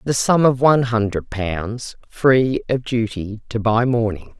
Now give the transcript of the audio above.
the sum of £100, free of duty to buy mourning.